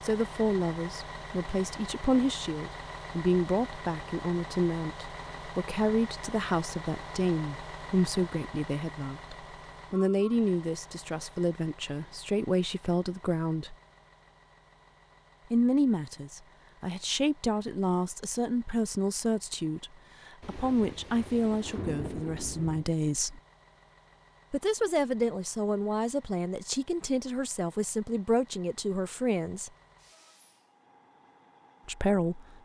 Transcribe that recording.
So the 4 lovers were placed each upon his shield, and being brought back in honour to Nantes, were carried to the house of that dame, whom so greatly they had loved. When the lady knew this distrustful adventure, straightway she fell to the ground. In many matters, I had shaped out at last a certain personal certitude, upon which I feel I shall go for the rest of my days. But this was evidently so unwise a plan that she contented herself with simply broaching it to her friends. Much peril,